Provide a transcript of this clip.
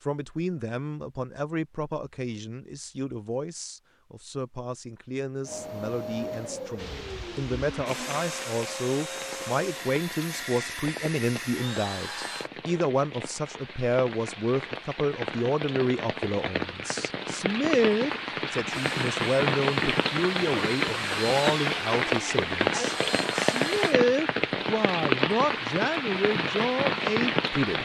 From between them, upon every proper occasion, issued a voice of surpassing clearness, melody, and strength. In the matter of eyes also, my acquaintance was preeminently endowed. Either one of such a pair was worth a couple of the ordinary ocular ornaments. "Smith," said he in his well-known peculiar way of drawling out his syllables. "Smith? Why, not January, John 8th.